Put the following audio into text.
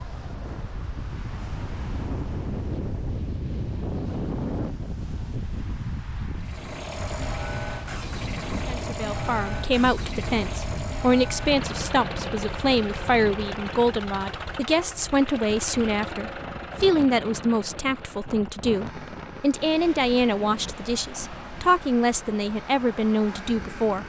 Spencervale Farm came out to the fence, where an expanse of stumps was aflame with fireweed and goldenrod. The guests went away soon after, feeling that it was the most tactful thing to do, and Anne and Diana washed the dishes, talking less than they had ever been known to do before.